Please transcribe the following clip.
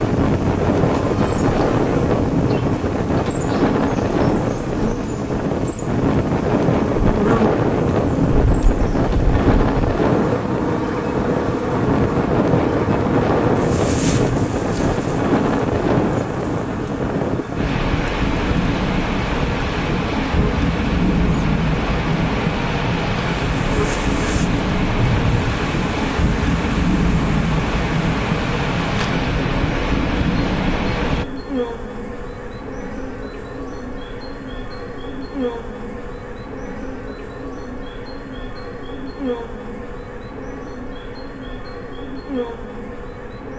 (no speech)